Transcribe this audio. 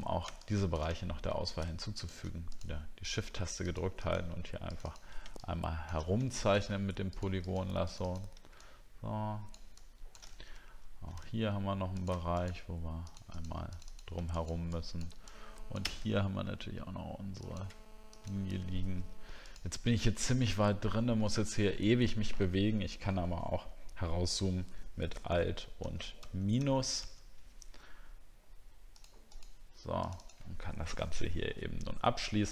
auch diese Bereiche noch der Auswahl hinzuzufügen. Wieder die Shift-Taste gedrückt halten und hier einfach einmal herumzeichnen mit dem Polygonlasso. So. Auch hier haben wir noch einen Bereich, wo wir einmal drum herum müssen. Und hier haben wir natürlich auch noch unsere Linie liegen. Jetzt bin ich hier ziemlich weit drin, muss jetzt hier ewig mich bewegen. Ich kann aber auch herauszoomen mit Alt und Minus. So, und kann das Ganze hier eben nun abschließen.